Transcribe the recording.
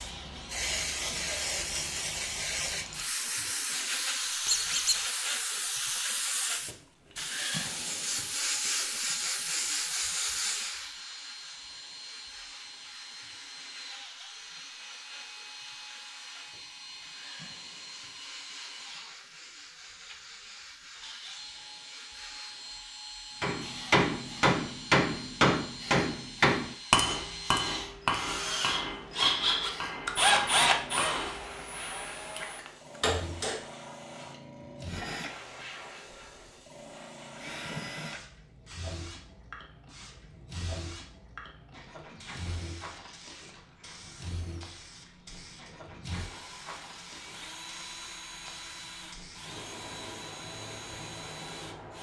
(no speech)